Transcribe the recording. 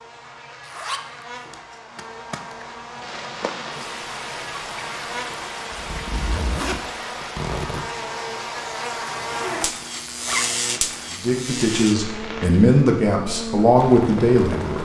Dig the ditches and mend the gaps along with the day laborer.